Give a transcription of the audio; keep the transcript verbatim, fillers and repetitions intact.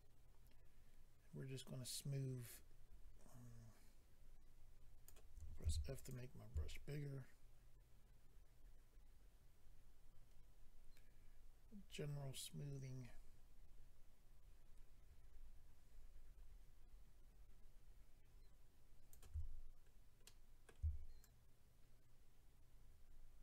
We're just going to smooth. Um, press F to make my brush bigger. General smoothing.